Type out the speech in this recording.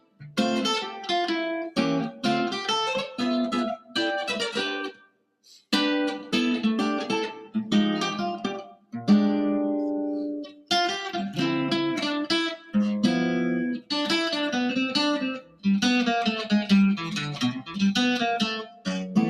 (no speech)